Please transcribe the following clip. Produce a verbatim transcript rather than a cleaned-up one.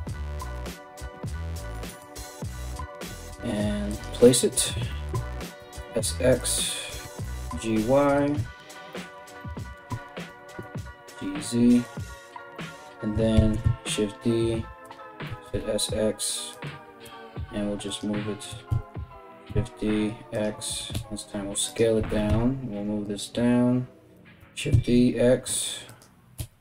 and place it. S X, G Y, G Z, and then Shift D, hit S X, and we'll just move it. Shift D, X. This time we'll scale it down. We'll move this down. Shift D, X,